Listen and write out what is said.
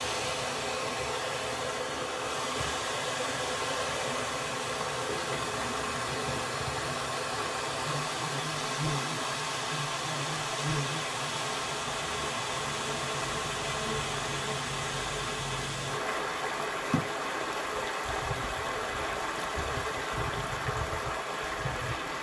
(no speech)